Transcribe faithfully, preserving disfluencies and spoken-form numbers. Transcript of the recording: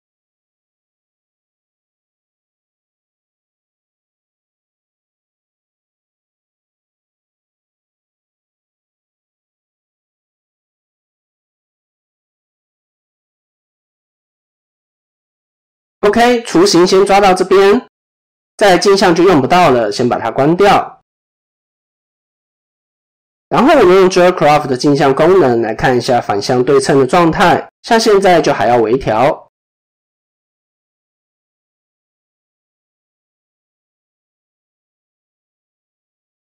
OK， 雏形先抓到这边，再来镜像就用不到了，先把它关掉。然后我们用 Joycraft 的镜像功能来看一下反向对称的状态，像现在就还要微调。